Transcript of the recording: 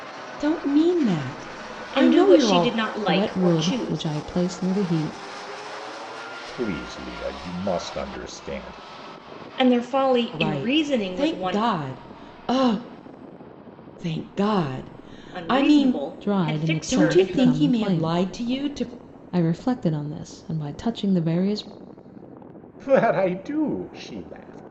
Don't mean that. And do what she did not like or choose. Which I placed near the heat. Please, Leah, you must understand. And their folly in reasoning with one... Thank God. Oh, thank God. Unreasonable. Don't you think he may have lied to you to... I reflected on this, and by touching the various... That I do, she laughed.